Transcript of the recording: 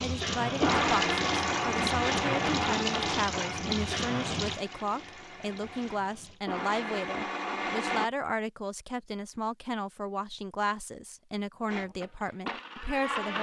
It is divided into boxes for the solitary confinement of travelers and is furnished with a clock, a looking glass, and a live waiter, which latter article is kept in a small kennel for washing glasses in a corner of the apartment, prepared for the